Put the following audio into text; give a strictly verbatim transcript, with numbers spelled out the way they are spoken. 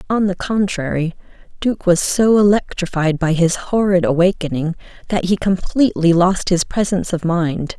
On the contrary, Duke was so electrified by his horrid awakening that he completely lost his presence of mind,